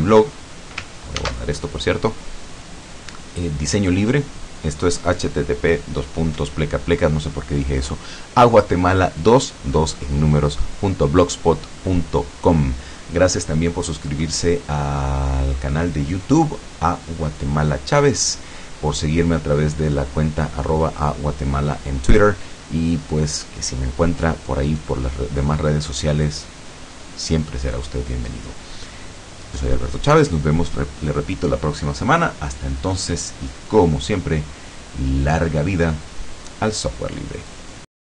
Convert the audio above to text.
blog. Voy a guardar esto, por cierto. Diseño libre. Esto es http://pleca, no sé por qué dije eso, a Guatemala 2 en números.blogspot.com. Gracias también por suscribirse al canal de YouTube a Guatemala Chávez, por seguirme a través de la cuenta @aguatemala en Twitter, y pues que si me encuentra por ahí por las demás redes sociales, siempre será usted bienvenido. Yo soy Alberto Chávez, nos vemos, le repito, la próxima semana. Hasta entonces, y como siempre, larga vida al software libre.